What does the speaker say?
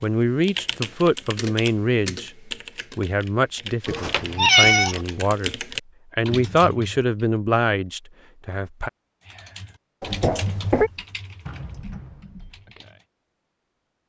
When we reached the foot of the main ridge, we had much difficulty in finding any water, and we thought we should have been obliged to have